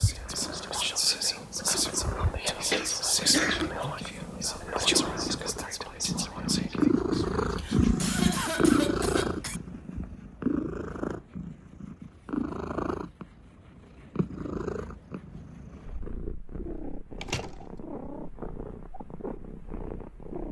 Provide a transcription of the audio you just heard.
(no speech)